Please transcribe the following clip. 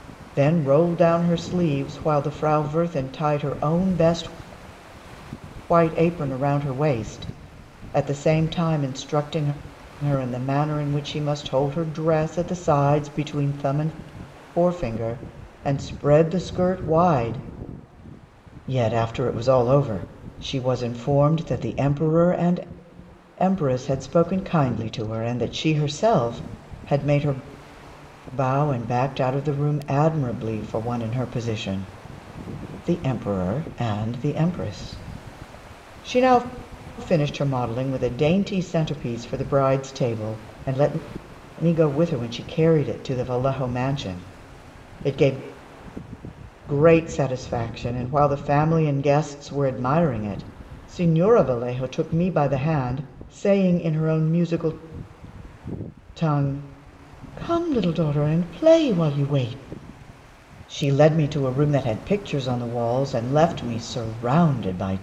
then rolled down her sleeves while the Frau Wirthin tied her own best white apron around her waist, at the same time instructing her in the manner in which she must hold her dress at the sides between thumb and forefinger and spread the skirt wide. Yet after it was all over, she was informed that the Emperor and Empress had spoken kindly to her, and that she herself had made her bow and backed out of the room admirably for one in her position. The Emperor and the Empress. She now finished her modeling with a dainty centerpiece for the bride's table, and let me go with her when she carried it to the Vallejo mansion. It gave great satisfaction, and while the family and guests were admiring it, Signora Vallejo took me by the hand, saying in her own musical tongue, "Come, little daughter, and play while you wait." She led me to a room that had pictures on the walls and left me surrounded by